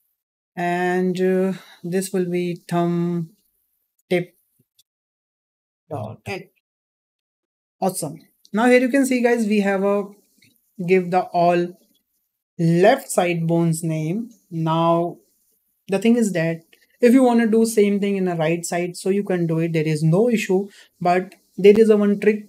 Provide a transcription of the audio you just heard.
And this will be thumbtip.it. Awesome. Now here you can see, guys, we have a give the all left side bones name. Now the thing is that if you want to do same thing in the right side, so you can do it, there is no issue. But there is a one trick